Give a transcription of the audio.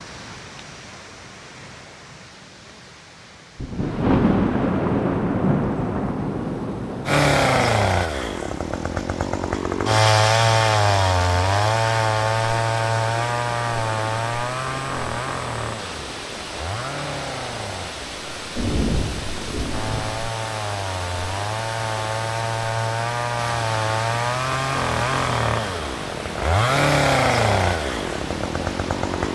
(no speech)